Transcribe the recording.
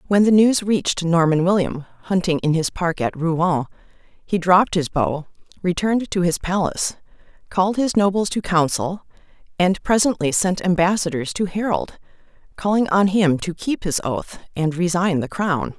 When the news reached Norman William, hunting in his park at Rouen, he dropped his bow, returned to his palace, called his nobles to council, and presently sent ambassadors to Harold, calling on him to keep his oath and resign the crown.